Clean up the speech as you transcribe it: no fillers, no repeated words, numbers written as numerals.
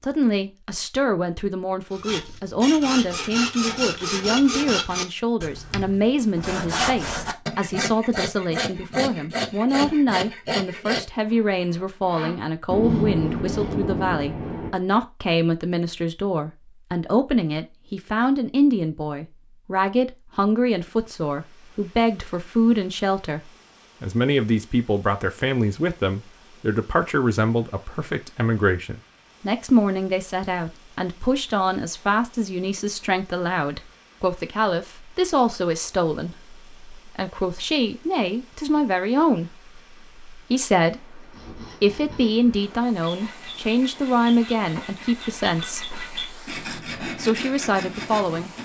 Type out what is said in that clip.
Suddenly, a stir went through the mournful group as Onawandah came from the wood with a young deer upon his shoulders and amazement in his face as he saw the desolation before him. One autumn night, when the first heavy rains were falling and a cold wind whistled through the valley, a knock came at the minister's door, and opening it, he found an Indian boy, ragged, hungry, and footsore, who begged for food and shelter. As many of these people brought their families with them, their departure resembled a perfect emigration. Next morning they set out, and pushed on as fast as Eunice's strength allowed. Quoth the Caliph, "This also is stolen." And quoth she, "Nay, 'tis my very own." He said, "If it be indeed thine own, change the rhyme again and keep the sense." So she recited the following.